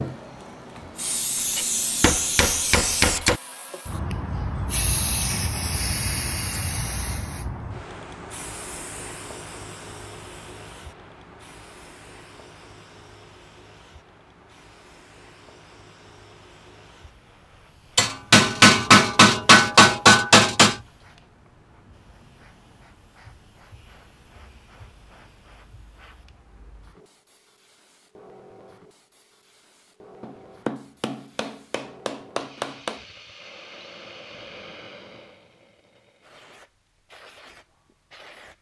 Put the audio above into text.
(no speech)